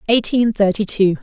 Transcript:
1832.